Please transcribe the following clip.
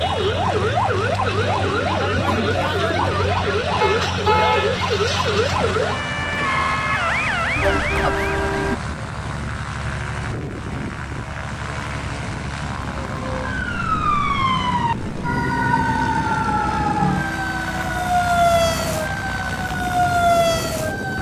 (no speech)